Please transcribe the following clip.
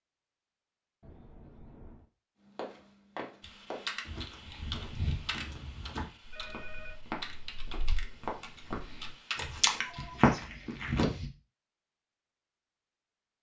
(no speech)